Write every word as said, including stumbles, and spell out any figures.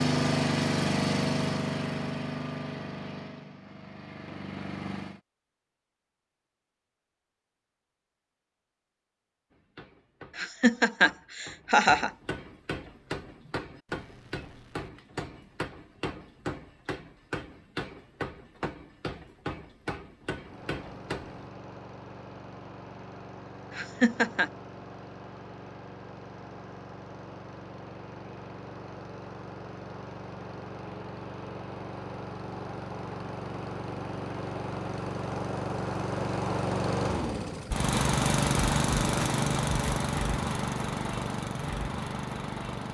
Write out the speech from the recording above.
Hahaha.